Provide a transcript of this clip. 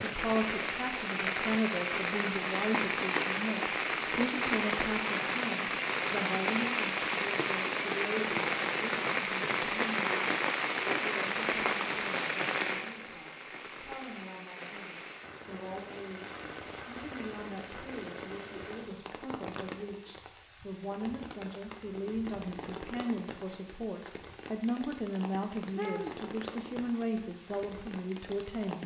politic capital of Canada would be the wiser to submit, to entertain a passive hand, than by any act of severity. The one in the center, who leaned on his companions for support, had numbered an amount of years to which the human race is seldom permitted to attain.